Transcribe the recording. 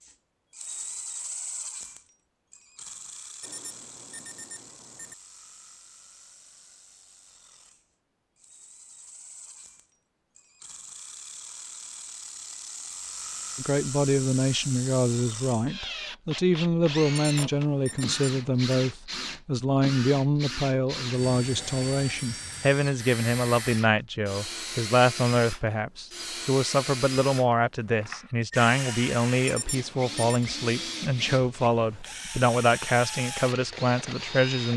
The great body of the nation regarded as right, that even liberal men generally considered them both as lying beyond the pale of the largest toleration. Heaven has given him a lovely night, Jill, his last on earth perhaps. He will suffer but little more after this, and his dying will be only a peaceful falling sleep. And Job followed, but not without casting a covetous glance at the treasures in